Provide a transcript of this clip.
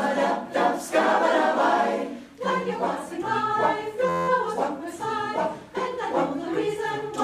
(no speech)